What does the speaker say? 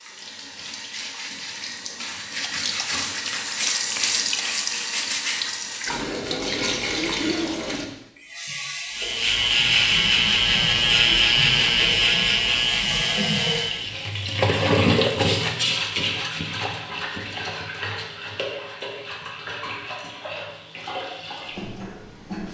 (no speech)